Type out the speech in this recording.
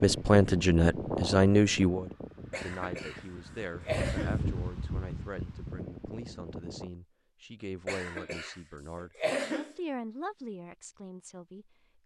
Miss Plantagenet, as I knew she would, denied that he was there, but afterwards, when I threatened to bring the police onto the scene, she gave way and let me see Bernard. Lovelier and lovelier, exclaimed Sylvie.